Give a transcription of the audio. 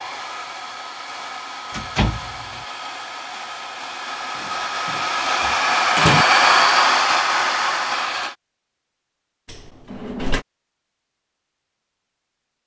(no speech)